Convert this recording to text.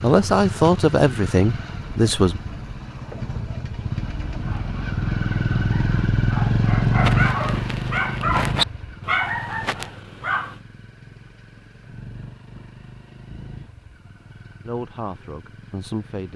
Unless I thought of everything, this was... an old hearthrug and some faded